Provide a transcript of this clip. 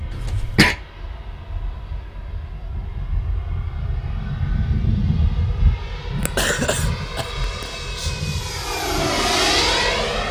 (no speech)